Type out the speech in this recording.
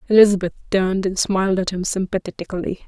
Elizabeth turned and smiled at him sympathetically.